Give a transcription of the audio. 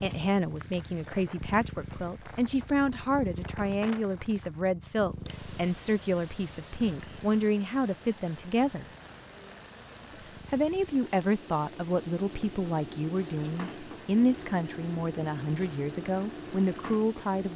Aunt Hannah was making a crazy patchwork quilt, and she frowned hard at a triangular piece of red silk and circular piece of pink, wondering how to fit them together. Have any of you ever thought of what little people like you were doing in this country more than 100 years ago, when the cruel tide of